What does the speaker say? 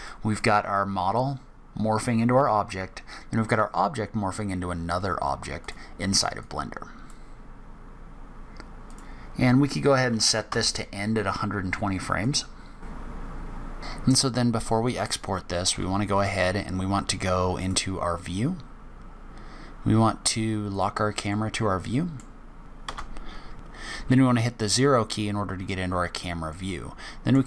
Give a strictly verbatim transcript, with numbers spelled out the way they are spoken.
We've got our model morphing into our object, then we've got our object morphing into another object inside of Blender. And we could go ahead and set this to end at one hundred twenty frames. And so then before we export this, we want to go ahead and we want to go into our view. We want to lock our camera to our view. Then we want to hit the zero key in order to get into our camera view. Then we